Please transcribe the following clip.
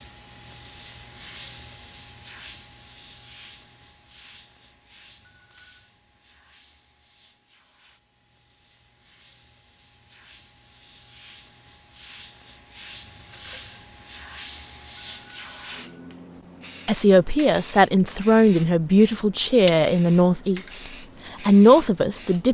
Ethiopia sat enthroned in her beautiful chair in the northeast, and north of us the